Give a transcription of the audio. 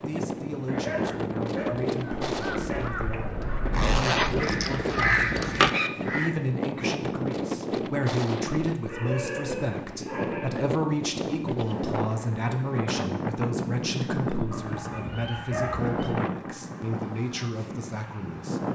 These theologians were known for creating perfect skin of the world, both good and positive. Even in ancient Greece, where they were treated with most respect, had ever reached equal applause and admiration with those wretched composers of metaphysical polemics, though the nature of the sacrilege